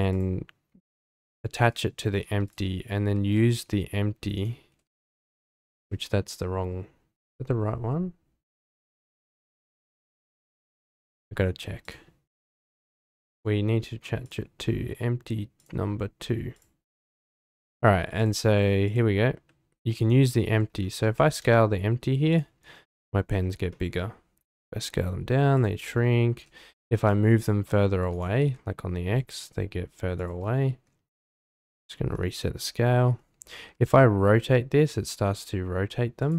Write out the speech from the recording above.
and attach it to the empty, and then use the empty, which that's the wrong, is that the right one? I gotta check. We need to attach it to empty number 2. All right, and so here we go. You can use the empty. So if I scale the empty here, my pens get bigger. If I scale them down, they shrink. If I move them further away, like on the X, they get further away. Just gonna reset the scale. If I rotate this, it starts to rotate them.